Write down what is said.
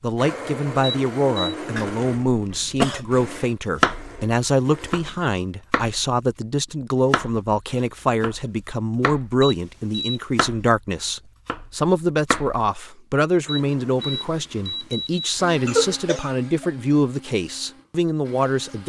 The light given by the aurora and the low moon seemed to grow fainter, and as I looked behind, I saw that the distant glow from the volcanic fires had become more brilliant in the increasing darkness. Some of the bets were off, but others remained an open question, and each side insisted upon a different view of the case. Moving in the waters again